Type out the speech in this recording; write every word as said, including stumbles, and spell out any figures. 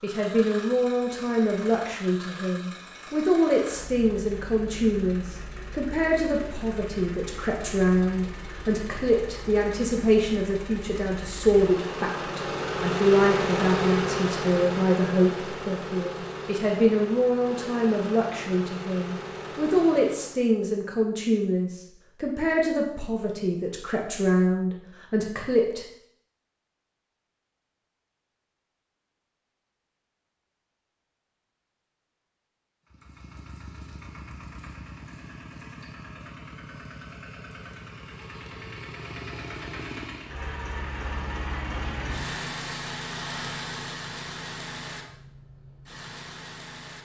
It had been a royal time of luxury to him, with all its things and contumelies, compared to the poverty that crept round and clipped the anticipation of the future down to sordid fact and life without the atmosphere of either hope or fear. It had been a royal time of luxury to him, with all its things and contumelies, compared to the poverty that crept round and clipped